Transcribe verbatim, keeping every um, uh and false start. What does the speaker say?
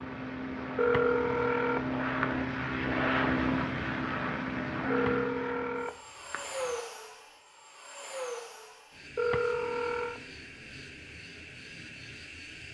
(no speech)